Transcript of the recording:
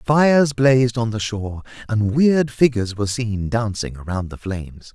Fires blazed on the shore, and weird figures were seen dancing around the flames.